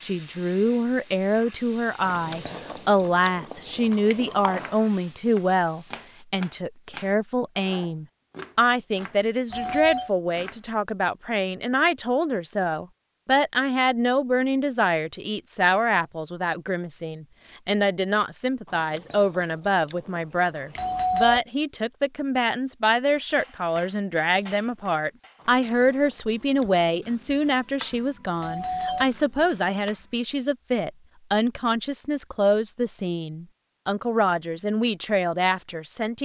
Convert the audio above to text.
She drew her arrow to her eye. Alas, she knew the art only too well, and took careful aim. I think that it is a dreadful way to talk about praying, and I told her so. But I had no burning desire to eat sour apples without grimacing, and I did not sympathize over and above with my brother. But he took the combatants by their shirt collars and dragged them apart. I heard her sweeping away, and soon after she was gone, I suppose I had a species of fit. Unconsciousness closed the scene. Uncle Rogers and we trailed after, scenting